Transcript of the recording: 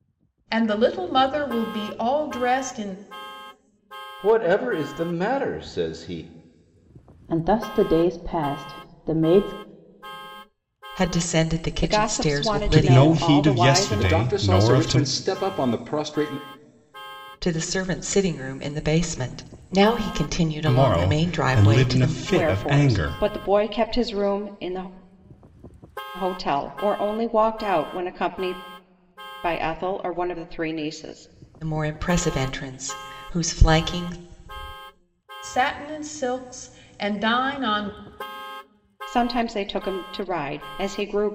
And the little mother will be all dressed in... Whatever is the matter, says he. And thus the days passed. The maids had descended the kitchen stairs with Lydia. No heed of yesterday, nor of to step up on the prostrate... to the servants' sitting room in the basement. Now he continued along the main driveway and lived in a fit of anger. But the boy kept his room in the hotel, or only walked out when accompanied by Ethel or one of the three nieces. The more impressive entrance, whose flanking satin and silks and dine on... Sometimes they took him to ride, as he grew